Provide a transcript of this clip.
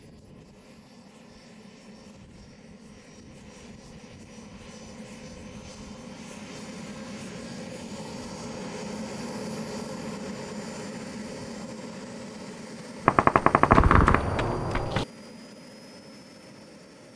(no speech)